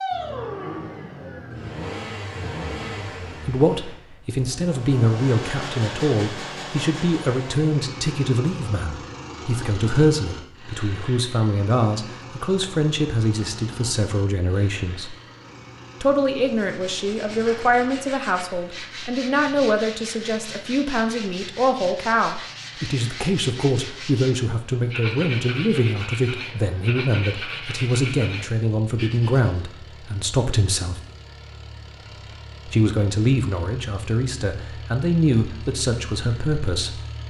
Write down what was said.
And what if instead of being a real captain at all, he should be a returned ticket of leave man? Heathcote of Hursley, between whose family and ours a close friendship has existed for several generations. Totally ignorant was she of the requirements of a household, and did not know whether to suggest a few pounds of meat or a whole cow. It is the case, of course, with those who have to make their rent and living out of it. Then he remembered that he was again treading on forbidden ground, and stopped himself. She was going to leave Norwich after Easter, and they knew that such was her purpose.